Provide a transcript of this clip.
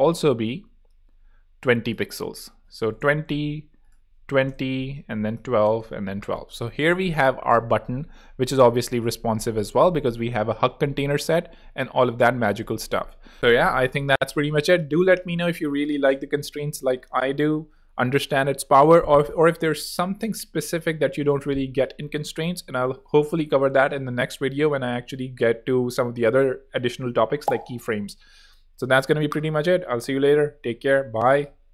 also be 20 pixels. So 20, 20, and then 12, and then 12. So here we have our button, which is obviously responsive as well because we have a hug container set and all of that magical stuff. So yeah, I think that's pretty much it. Do let me know if you really like the constraints like I do, understand its power, or if there's something specific that you don't really get in constraints, and I'll hopefully cover that in the next video when I actually get to some of the other additional topics like keyframes. So that's going to be pretty much it. I'll see you later. Take care. Bye.